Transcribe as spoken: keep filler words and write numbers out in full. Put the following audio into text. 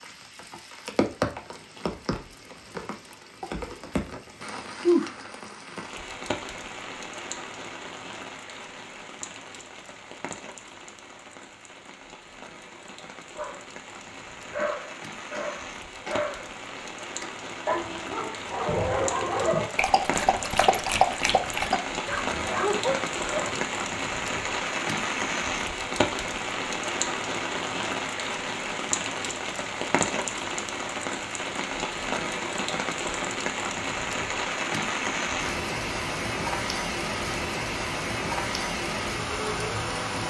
Whew.